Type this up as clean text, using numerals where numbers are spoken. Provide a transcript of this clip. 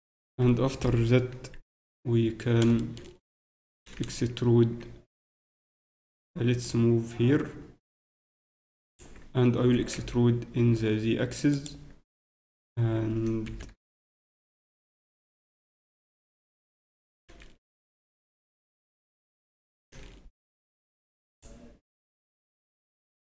and after that we can extrude. Let's move here and I will extrude in the z-axis, and